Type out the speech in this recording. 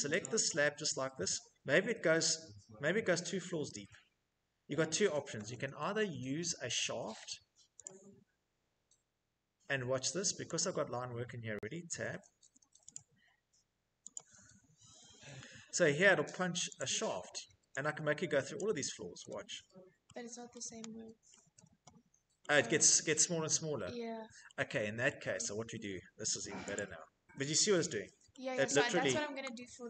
select the slab just like this. Maybe it goes 2 floors deep. You've got 2 options. You can either use a shaft, and watch this, because I've got line work in here already, tab. So here it'll punch a shaft, and I can make it go through all of these floors. Watch. But it's not the same width. Oh, it gets smaller and smaller. Yeah. Okay, in that case, so what we do, this is even better now. But you see what it's doing? Yeah, so that's what I'm going to do for